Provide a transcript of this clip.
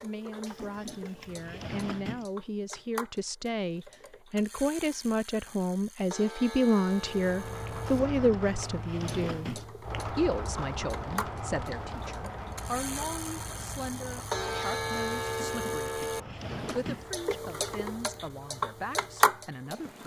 man brought him here, and now he is here to stay, and quite as much at home as if he belonged here, the way the rest of you do. Eels, my children, said their teacher, are long, slender, sharp-nosed, slippery people, with a fringe of fins along their backs and another